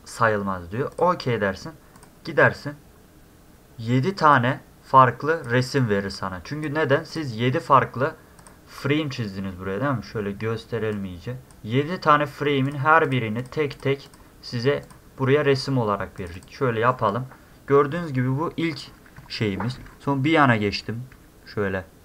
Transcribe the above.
sayılmaz diyor. Okey dersin. Gidersin. 7 tane farklı resim verir sana. Çünkü neden? Siz 7 farklı frame çizdiniz buraya, değil mi? Şöyle gösterelim iyice. 7 tane frame'in her birini tek tek size buraya resim olarak verir. Şöyle yapalım. Gördüğünüz gibi bu ilk şeyimiz. Sonra bir yana geçtim. Şöyle